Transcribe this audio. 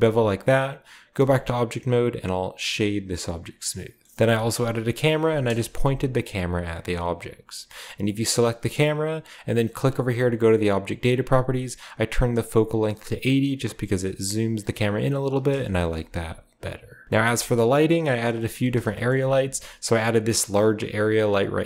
bevel like that, go back to object mode, and I'll shade this object smooth. Then I also added a camera, and I just pointed the camera at the objects. And if you select the camera and then click over here to go to the object data properties, I turn the focal length to 80 just because it zooms the camera in a little bit, and I like that better. Now as for the lighting, I added a few different area lights. So I added this large area light right